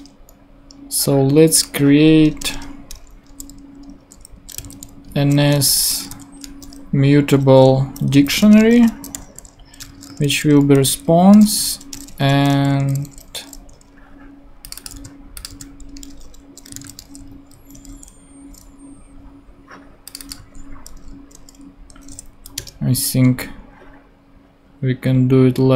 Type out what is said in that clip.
So let's create NS mutable dictionary, which will be response, and I think we can do it like